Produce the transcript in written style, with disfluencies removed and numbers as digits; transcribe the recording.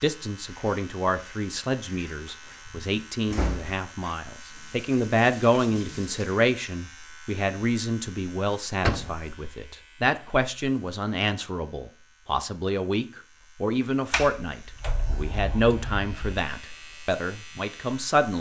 Distance, according to our 3 sledge meters, was 18.5 miles. Taking the bad going into consideration, we had reason to be well satisfied with it. That question was unanswerable, possibly a week or even a fortnight. We had no time for that. Weather might come suddenly.